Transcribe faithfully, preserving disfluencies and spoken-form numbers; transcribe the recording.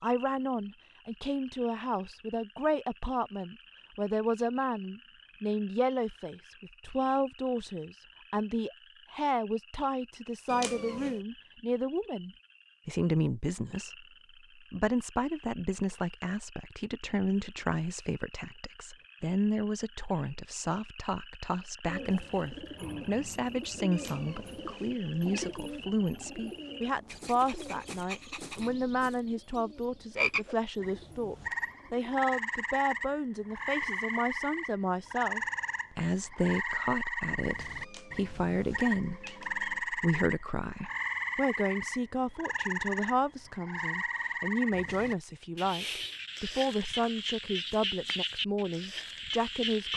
I ran on and came to a house with a great apartment where there was a man named Yellowface with twelve daughters, and the hair was tied to the side of the room near the woman. They seemed to mean business. But in spite of that businesslike aspect, he determined to try his favorite tactics. Then there was a torrent of soft talk tossed back and forth. No savage sing-song, but clear, musical, fluent speech. We had to fast that night, and when the man and his twelve daughters ate the flesh of the stork, they hurled the bare bones in the faces of my sons and myself. As they caught at it, he fired again. We heard a cry. We're going to seek our fortune till the harvest comes in, and you may join us if you like. Before the sun shook his doublet next morning, Jack and his